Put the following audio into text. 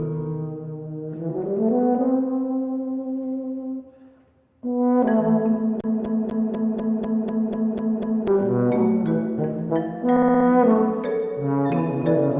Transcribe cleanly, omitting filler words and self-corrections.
(no speech)